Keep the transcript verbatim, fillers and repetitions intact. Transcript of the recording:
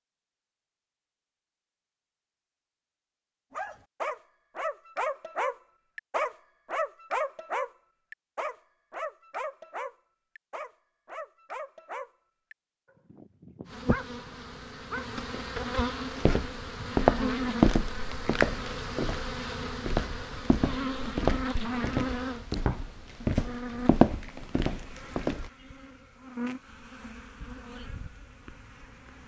(no speech)